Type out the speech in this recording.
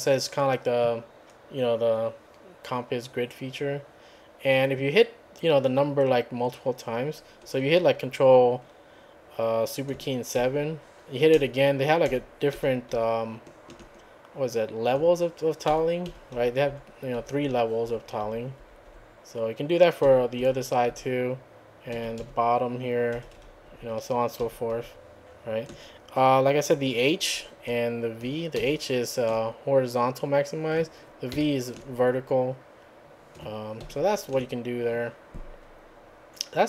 So it's kind of like the, the compass grid feature. And if you hit, the number like multiple times, so if you hit like Control Super Key and 7, you hit it again, they have like a different levels of tiling, right? They have 3 levels of tiling, so you can do that for the other side too, and the bottom here, so on and so forth, right? Like I said, the H and the V, the H is horizontal maximize, the V is vertical, so that's what you can do there.